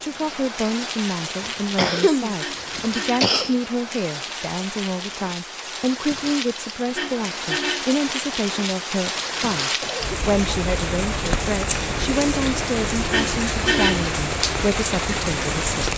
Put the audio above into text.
She took off her bonnet and mantle and laid them aside, and began to smooth her hair, dancing all the time, and quivering with suppressed laughter in anticipation of her "fun." When she had arranged her dress, she went down stairs and passed into the dining room, where the supper table was set.